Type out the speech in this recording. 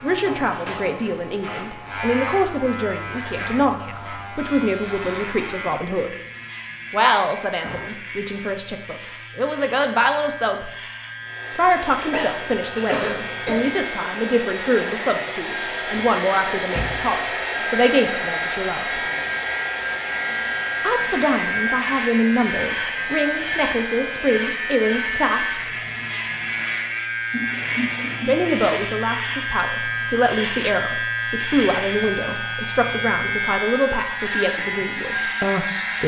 Richard travelled a great deal in England, and in the course of his journey he came to Nottingham, which was near the woodland retreats of Robin Hood. "Well," said Anthony, reaching for his checkbook, "it was a good bottle of soap." Friar Tuck himself finished the wedding, only this time a different groom was substituted, and one more after the maiden's heart, for they gave him no richer love. "As for diamonds, I have them in numbers: rings, necklaces, sprigs, earrings, clasps." Bending the bow with the last of his power, he let loose the arrow, which flew out of the window and struck the ground beside a little path at the edge of the greenwood.